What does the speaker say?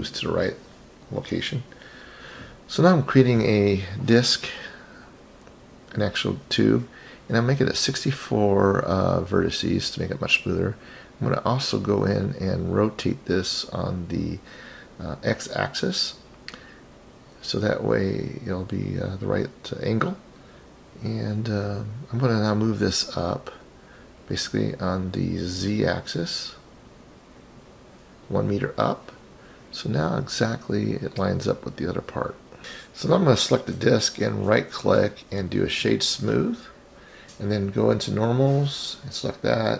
to the right location. So now I'm creating a disk, an actual tube, and I'm making it 64 vertices to make it much smoother. I'm going to also go in and rotate this on the x-axis, so that way it'll be the right angle. And I'm going to now move this up basically on the z-axis 1 meter up. So now exactly it lines up with the other part. So now I'm going to select the disk and right click and do a shade smooth, and then go into normals and select that